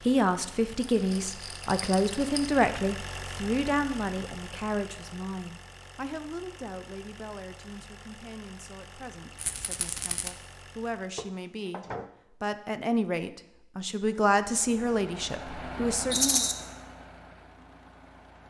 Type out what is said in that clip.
He asked 50 guineas. I closed with him directly, threw down the money, and the carriage was mine. I have little doubt Lady Bellair deems her companion so at present, said Miss Temple, whoever she may be. But at any rate, I should be glad to see her ladyship, who is certainly...